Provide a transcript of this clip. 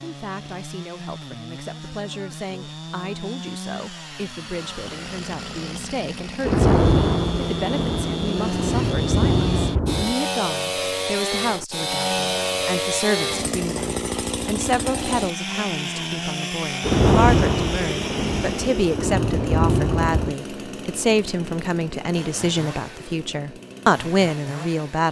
In fact, I see no help for him except the pleasure of saying, "I told you so," if the bridge building turns out to be a mistake and hurts him. If it benefits him, he must suffer in silence. When he had gone, there was the house to look after, and the servants to clean them, and several kettles of Helen's to keep on the boil. Margaret demurred, but Tibby accepted the offer gladly. It saved him from coming to any decision about the future. Not win in a real battle.